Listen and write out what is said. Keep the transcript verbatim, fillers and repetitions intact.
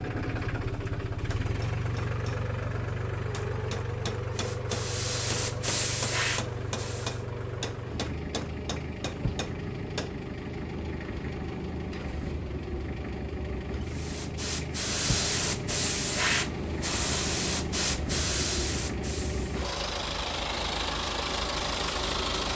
(no speech)